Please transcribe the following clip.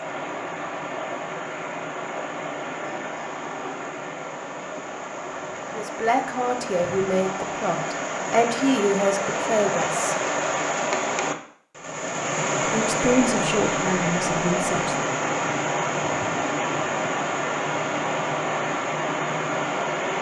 It is Black Heart here who made the plot, and he who has betrayed us. The experience of short lives have been such that